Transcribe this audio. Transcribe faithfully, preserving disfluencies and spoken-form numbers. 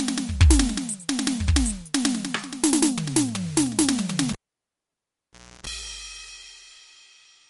(no speech)